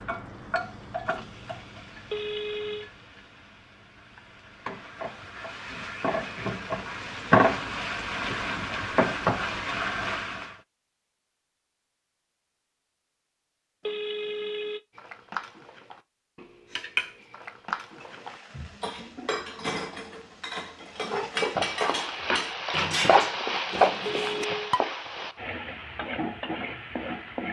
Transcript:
(no speech)